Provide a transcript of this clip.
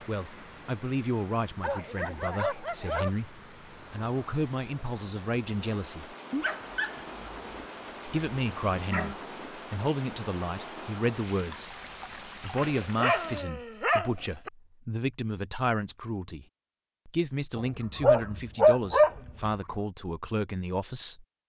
"Well, I believe you are right, my good friend and brother," said Henry, "and I will curb my impulses of rage and jealousy." "Give it me," cried Henry, and holding it to the light, he read the words: "The body of Mark Fytton, the butcher, the victim of a tyrant's cruelty." "Give Mr. Lincoln $250," father called to a clerk in the office.